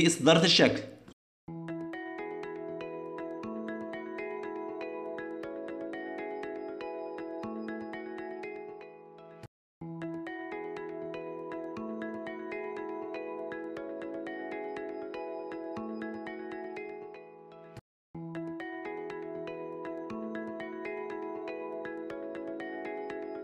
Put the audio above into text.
استدارة الشكل.